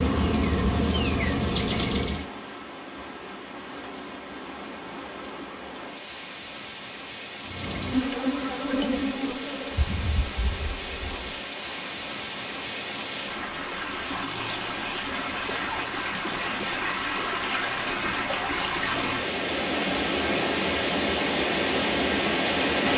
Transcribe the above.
(no speech)